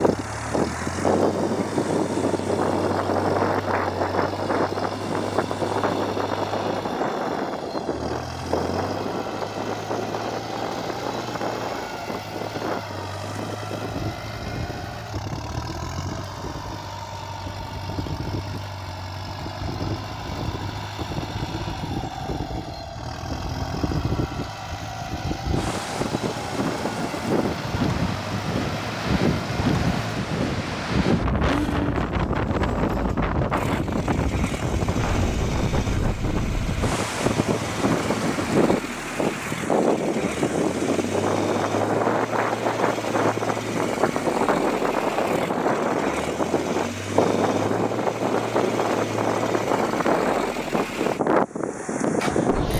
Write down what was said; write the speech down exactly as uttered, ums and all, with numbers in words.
(no speech)